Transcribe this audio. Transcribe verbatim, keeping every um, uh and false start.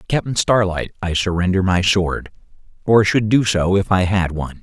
Captain Starlight, I surrender my sword, or should do so if I had one.